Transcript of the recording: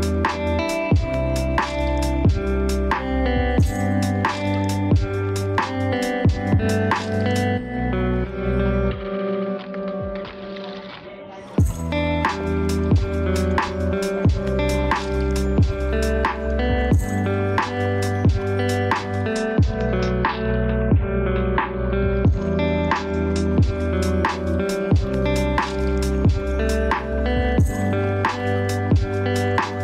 (no speech)